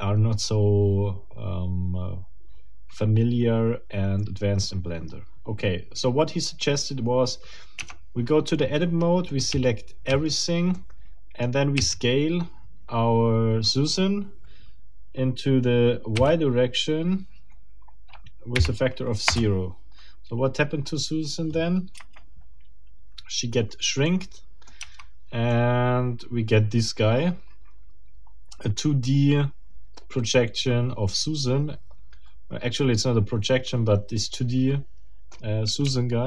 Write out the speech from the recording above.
are not so familiar and advanced in Blender. Okay, so what he suggested was we go to the edit mode, we select everything, and then we scale our Susan into the Y direction with a factor of 0. So what happened to Susan then? She gets shrinked, and we get this guy, a 2D projection of Susan. Actually, it's not a projection, but this 2D Susan guy.